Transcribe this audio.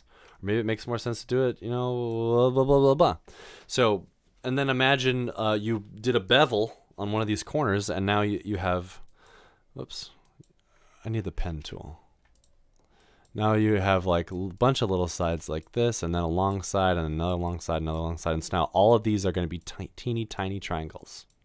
Maybe it makes more sense to do it, blah, blah, blah, blah, blah. So, and then imagine you did a bevel on one of these corners, and now you have, whoops, I need the pen tool. Now you have like a bunch of little sides like this, and then a long side, and another long side, another long side, and so now all of these are going to be teeny tiny triangles.